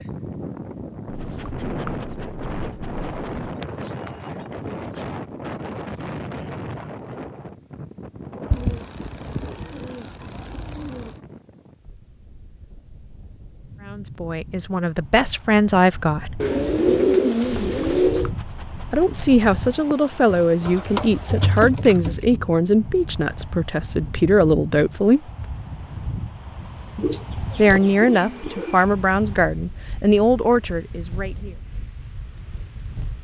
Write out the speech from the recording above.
Brown's boy is one of the best friends I've got. I don't see how such a little fellow as you can eat such hard things as acorns and beechnuts, protested Peter a little doubtfully. They are near enough to Farmer Brown's garden, and the old orchard is right here.